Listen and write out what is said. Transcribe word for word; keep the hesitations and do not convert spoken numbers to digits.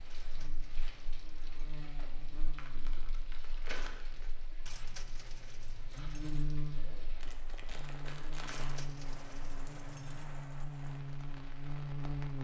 (no speech)